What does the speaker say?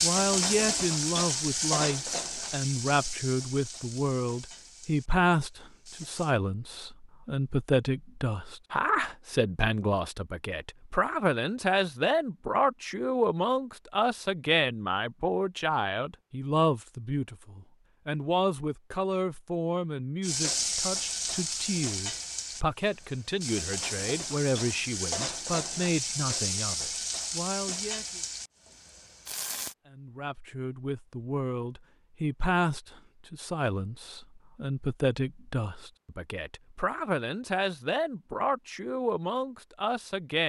While yet in love with life and raptured with the world, he passed to silence and pathetic dust. "Ha!" said Pangloss to Paquette. "Providence has then brought you amongst us again, my poor child." He loved the beautiful, and was with color, form, and music touched to tears. Paquette continued her trade wherever she went, but made nothing of it. While yet and raptured with the world, he passed to silence and pathetic dust. Paquette. "Providence has then brought you amongst us again."